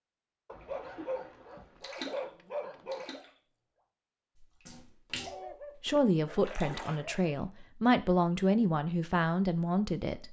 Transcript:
Surely a footprint on a trail might belong to anyone who found and wanted it.